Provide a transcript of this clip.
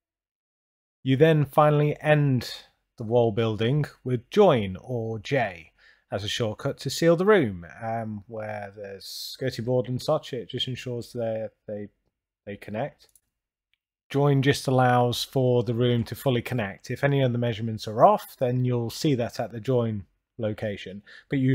You then finally end the wall building with join or J as a shortcut to seal the room, where there's skirting board and such. It just ensures they connect. Join just allows for the room to fully connect. If any of the measurements are off, then you'll see that at the join location, but